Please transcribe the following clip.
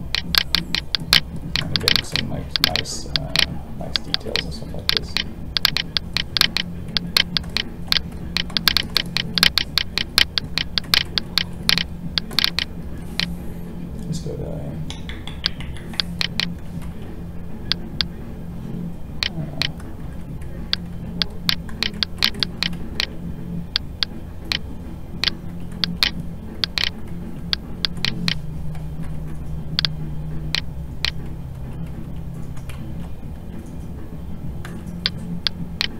I'm getting some nice details and stuff like this. Let's go to